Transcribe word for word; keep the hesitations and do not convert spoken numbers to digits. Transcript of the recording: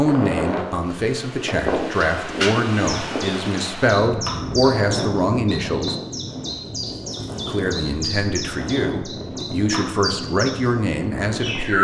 own name on the face of the check, draft, or note is misspelled or has the wrong initials, clearly intended for you, you should first write your name as it appears